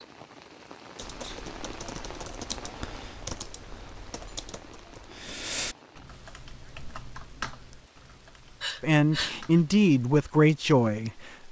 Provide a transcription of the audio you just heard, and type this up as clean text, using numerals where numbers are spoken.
And indeed with great joy.